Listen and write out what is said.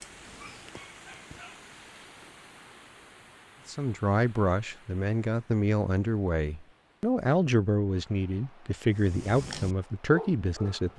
Some dry brush, the men got the meal underway. No algebra was needed to figure the outcome of the turkey business at